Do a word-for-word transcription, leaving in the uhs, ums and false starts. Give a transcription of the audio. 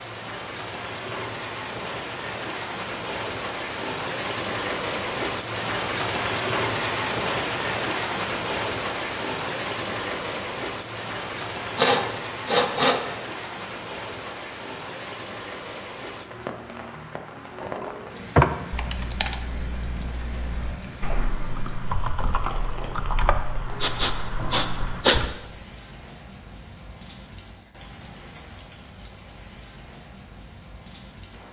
(no speech)